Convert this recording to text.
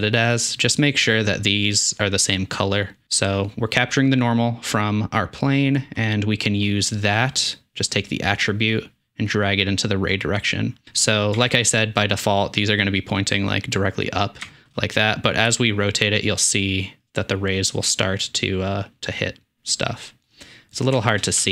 it as, just make sure that these are the same color. So we're capturing the normal from our plane, and we can use that, just take the attribute and drag it into the ray direction. So like I said, by default, these are going to be pointing like directly up like that. But as we rotate it, you'll see that the rays will start to hit stuff. It's a little hard to see.